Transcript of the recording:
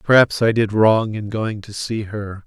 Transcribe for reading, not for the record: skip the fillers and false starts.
Perhaps I did wrong in going to see her.